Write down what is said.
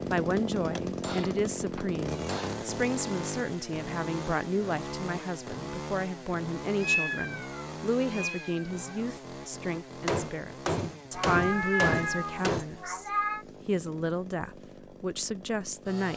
My one joy, and it is supreme, springs from the certainty of having brought new life to my husband before I have borne him any children. Louis has regained his youth, strength, and spirits. His fine blue eyes are cavernous. He is a little deaf, which suggests the night